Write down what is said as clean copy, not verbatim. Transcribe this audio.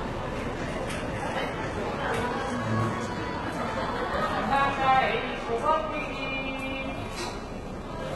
(no speech)